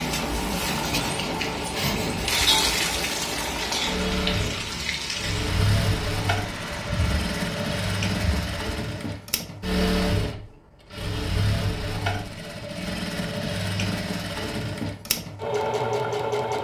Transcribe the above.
(no speech)